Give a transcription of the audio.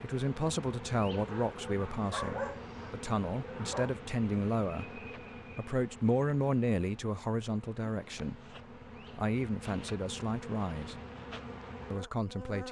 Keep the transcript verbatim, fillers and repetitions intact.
It was impossible to tell what rocks we were passing. The tunnel, instead of tending lower, approached more and more nearly to a horizontal direction. I even fancied a slight rise. I was contemplating